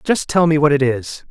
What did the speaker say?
Just tell me what it is.